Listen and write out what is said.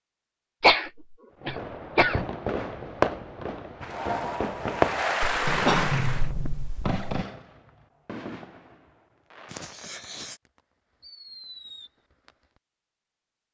(no speech)